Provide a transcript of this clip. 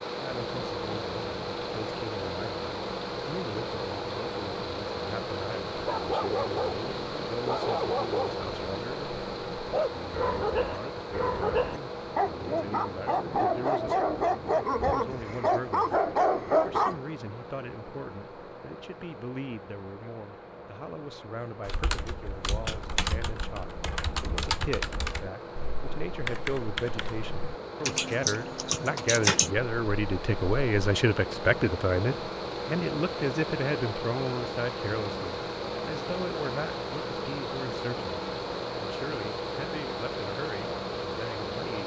Ah, non so se puoi scrivere online, ma io mi ricordo che molte volte le interviste di apply they always say something about South Shoulder a lot if they're interviewing. Is there any reason for that? There was only one burglary, but for some reason he thought it important that it should be believed there were more. The hollow was surrounded by perpendicular walls of abandoned chalk. It was a pit, in fact, which nature had filled with vegetation. It was scattered, not gathered together, ready to take away, as I should have expected to find it, and it looked as if it had been thrown aside carelessly, as though it were not what the thieves were in search of. And surely, had they left in a hurry, and then money